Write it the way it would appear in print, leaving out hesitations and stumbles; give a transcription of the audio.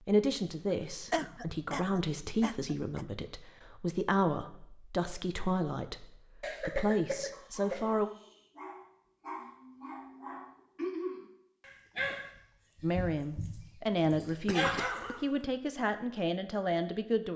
In addition to this, and he ground his teeth as he remembered it, was the hour, dusky twilight, the place, so far away. Marion. And Anna refused. He would take his hat and cane and tell Anne to be good to